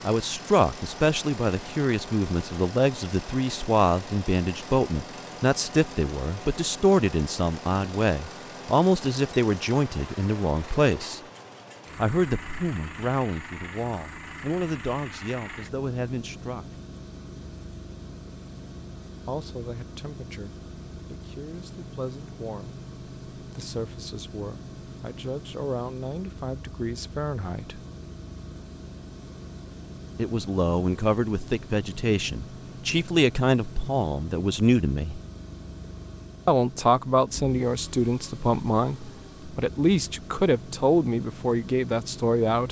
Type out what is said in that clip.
I was struck especially by the curious movements of the legs of the 3 swathed and bandaged boatmen. Not stiff they were, but distorted in some odd way, almost as if they were jointed in the wrong place. I heard the puma growling through the wall, and one of the dogs yelped as though it had been struck. Also the temperature, a curiously pleasant warmth. The surfaces were, I judged, around 95 degrees Fahrenheit. It was low and covered with thick vegetation, chiefly a kind of palm that was new to me. I won't talk about sending your students to pump mine, but at least you could have told me before you gave that story out.